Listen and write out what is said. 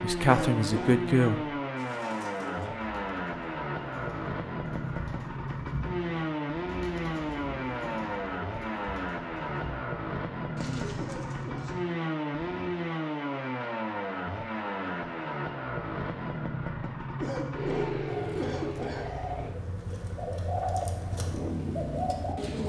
Miss Catherine is a good girl.